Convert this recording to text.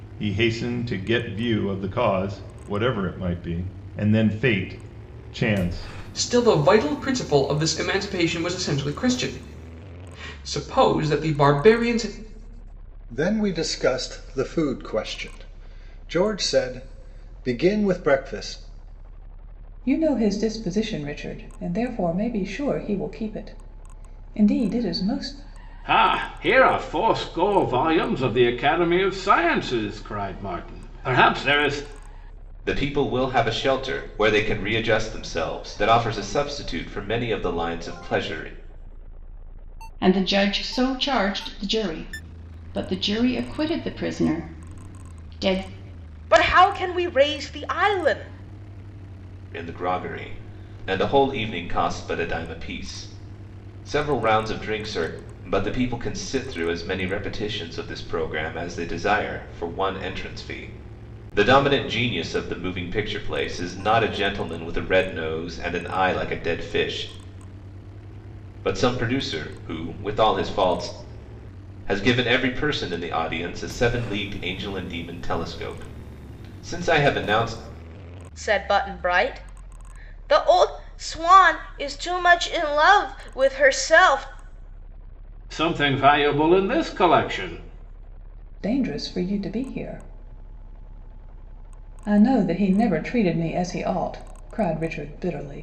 He hastened to get view of the cause, whatever it might be, and then fate, chance. Still, the vital principle of this emancipation was essentially Christian. Suppose that the barbarians... Then we discussed the food question. George said, "Begin with breakfast." You know his disposition, Richard, and therefore may be sure he will keep it. Indeed, it is most... Ah, here are 80 volumes of the Academy of Sciences, cried Martin. Perhaps there is... The people will have a shelter where they can readjust themselves that offers a substitute for many of the lines of pleasure. And the judge so charged the jury. But the jury acquitted the prisoner. Dead. But how can we raise the island? In the groggery, and the whole evening costs but a dime apiece. Several rounds of drinks are... But the people can sit through as many repetitions of this program as they desire for one entrance fee. The dominant genius of the moving picture place is not a gentleman with a red nose and an eye like a dead fish, but some producer who, with all his faults, has given every person in the audience a 7-leagued angel and demon telescope. Since I have announced... said Button-Bright, the old swan is too much in love with herself. Something valuable in this collection. Dangerous for you to be here. I know that he never treated me as he ought, cried Richard bitterly.